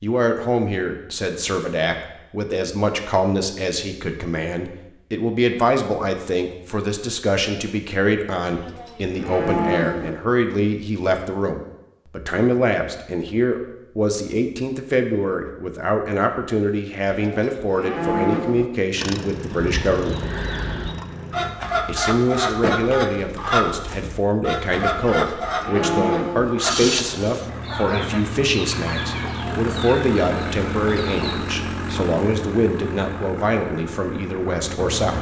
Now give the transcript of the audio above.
"You are at home here," said Servadac, with as much calmness as he could command. "It will be advisable, I think, for this discussion to be carried on in the open air," and hurriedly he left the room. But time elapsed, and here was the 18th of February without an opportunity having been afforded for any communication with the British government. A sinuous irregularity of the coast had formed a kind of cove, which, though hardly spacious enough for a few fishing smacks, would afford the yacht a temporary anchorage, so long as the wind did not blow violently from either west or south.